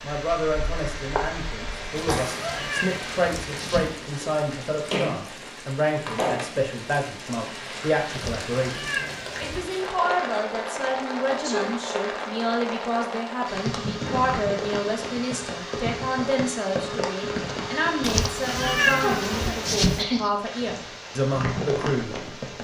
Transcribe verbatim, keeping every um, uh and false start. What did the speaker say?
My brother Antoniston and all of us sniffed crates with freight consigned to Philip Clark, and Rankin had special badges marked theatrical apparition. It was intolerable that certain regiments should, merely because they happened to be quartered near Westminster, take on themselves to be and unmade several roundings for the course of half a year. Among the crew